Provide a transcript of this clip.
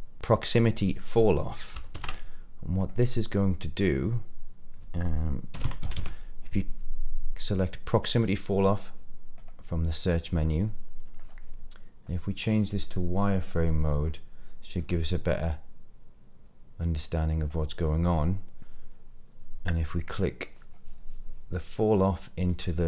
proximity fall off. And what this is going to do, if you select proximity fall off from the search menu, if we change this to wireframe mode, it should give us a better understanding of what's going on. And if we click the fall off into the